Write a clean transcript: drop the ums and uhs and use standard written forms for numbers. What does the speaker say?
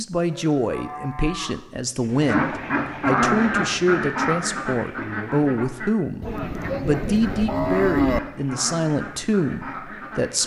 by joy, impatient as the wind, I turn to share the transport, oh, with whom? But thee deep buried in the silent tomb, that